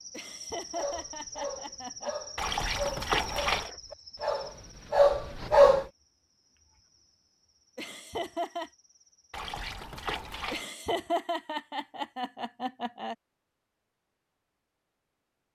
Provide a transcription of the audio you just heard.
(no speech)